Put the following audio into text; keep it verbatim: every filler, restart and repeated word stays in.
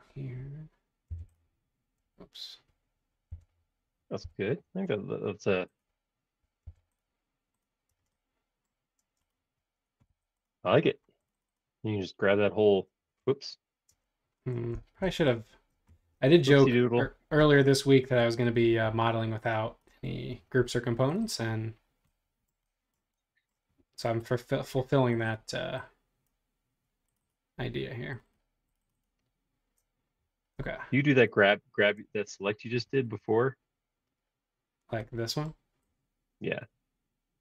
here. Oops. That's good. I think that, that's a. I like it. You can just grab that whole. Whoops. Hmm. I should have. I did joke er, earlier this week that I was going to be uh, modeling without any groups or components, and so I'm for fulfilling that uh, idea here. Okay. You do that grab grab that select you just did before. Like this one? Yeah.